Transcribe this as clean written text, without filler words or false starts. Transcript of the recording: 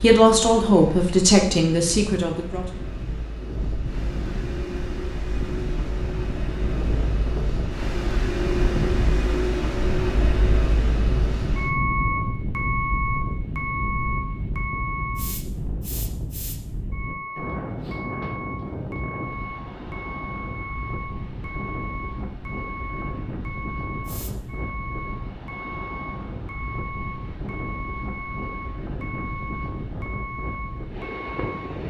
He had lost all hope of detecting the secret of the grotto.